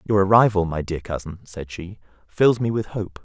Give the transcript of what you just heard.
"Your arrival, my dear cousin," said she, "fills me with hope.